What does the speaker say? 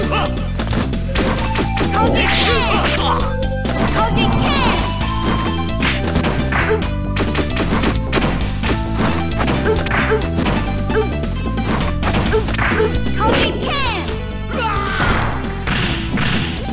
(no speech)